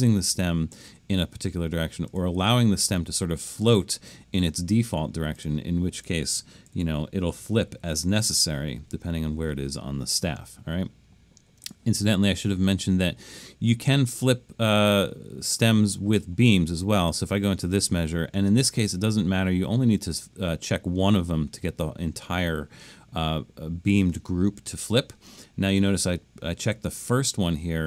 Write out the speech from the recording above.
the stem in a particular direction, or allowing the stem to sort of float in its default direction, in which case, you know, it'll flip as necessary depending on where it is on the staff, all right? Incidentally, I should have mentioned that you can flip stems with beams as well. So if I go into this measure, and in this case, it doesn't matter. You only need to check one of them to get the entire beamed group to flip. Now you notice I checked the first one here